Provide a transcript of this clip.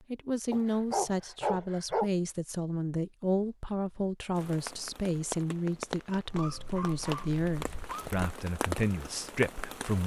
It was in no such traveler's ways that Solomon the all-powerful traversed space and reached the utmost corners of the earth. Wrapped in a continuous strip from